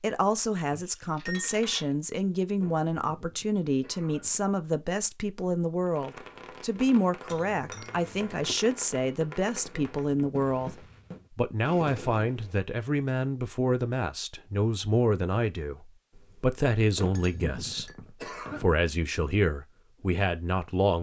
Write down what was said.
it also has its compensations in giving one an opportunity to meet some of the best people in the world. To be more correct, I think I should say the best people in the world. But now I find that every man before the mast knows more than I do. But that is only guess. For as you shall hear, we had not long